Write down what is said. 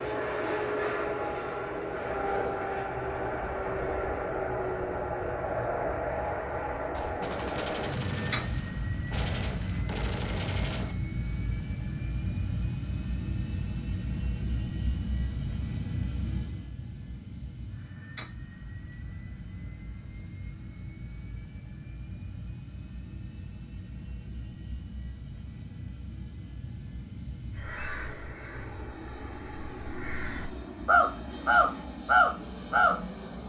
(no speech)